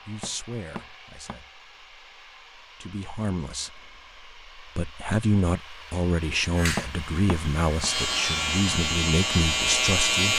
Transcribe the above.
You swear, I said, to be harmless, but have you not already shown a degree of malice that should reasonably make me distrust you?